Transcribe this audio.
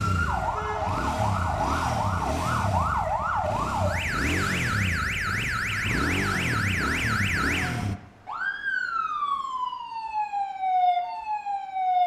(no speech)